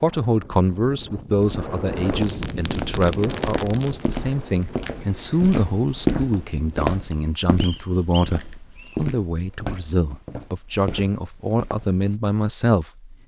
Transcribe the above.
For to hold converse with those of other ages and to travel are almost the same thing, and soon a whole school came dancing and jumping through the water, on their way to Brazil, of judging of all other men by myself,